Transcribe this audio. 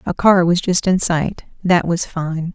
A car was just in sight. That was fine.